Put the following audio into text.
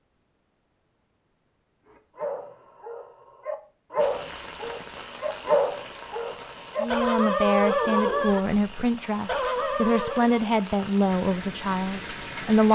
Kneeling on the bare, sanded floor in her print dress, with her splendid head bent low over the child, and the